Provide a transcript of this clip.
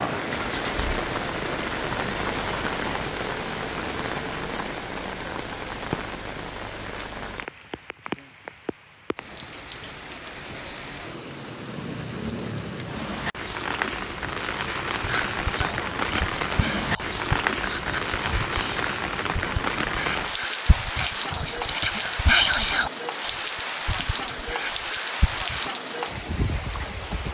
(no speech)